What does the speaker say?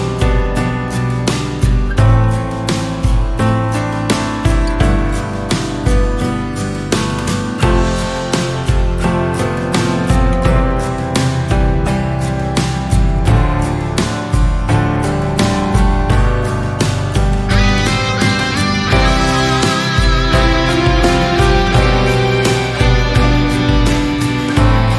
(no speech)